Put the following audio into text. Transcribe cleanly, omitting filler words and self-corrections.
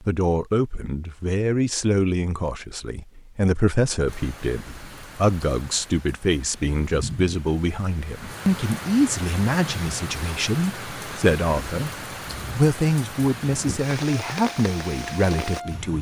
The door opened very slowly and cautiously, and the professor peeped in, Uggug's stupid face being just visible behind him. "I can easily imagine a situation," said Arthur, "where things would necessarily have no weight relatively to